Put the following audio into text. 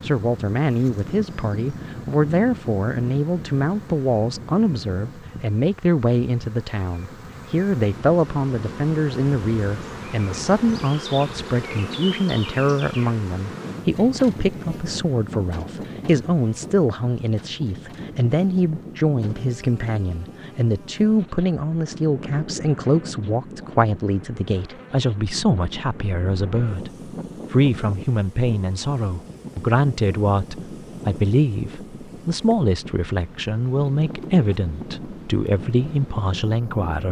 Sir Walter Manny, with his party, were therefore enabled to mount the walls unobserved and make their way into the town. Here they fell upon the defenders in the rear, and the sudden onslaught spread confusion and terror among them. He also picked up a sword for Ralph. His own still hung in its sheath, and then he joined his companion, and the two, putting on the steel caps and cloaks, walked quietly to the gate. I shall be so much happier as a bird, free from human pain and sorrow. Granted what, I believe, the smallest reflection will make evident to every impartial inquirer.